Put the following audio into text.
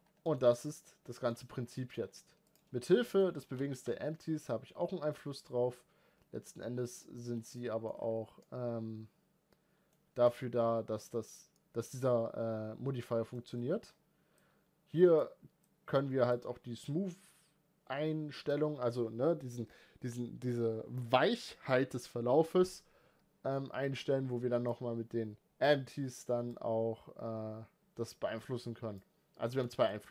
Und das ist das ganze Prinzip jetzt. Mithilfe des Bewegens der Empties habe ich auch einen Einfluss drauf. Letzten Endes sind sie aber auch dafür da, dass dieser Modifier funktioniert. Hier können wir halt auch die Smooth-Einstellung, also ne, diese Weichheit des Verlaufes einstellen, wo wir dann nochmal mit den Empties dann auch das beeinflussen können. Also wir haben 2 Einflüsse.